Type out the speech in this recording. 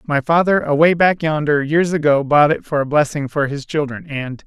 My father, away back yonder, years ago, bought it for a blessing for his children, and